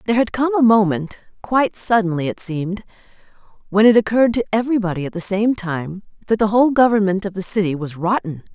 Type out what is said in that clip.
There had come a moment, quite suddenly it seemed, when it occurred to everybody at the same time that the whole government of the city was rotten.